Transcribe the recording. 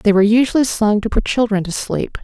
They were usually sung to put children to sleep.